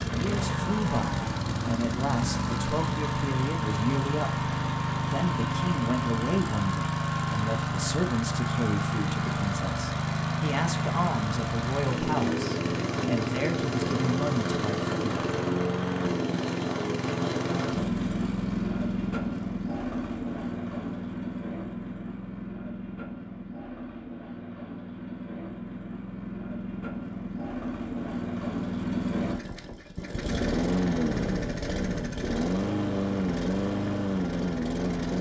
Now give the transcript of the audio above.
Years flew by, and at last the 12-year period was nearly up. Then the king went away one day, and left the servants to carry food to the princess. He asked alms at the royal palace, and there he was given money to buy food.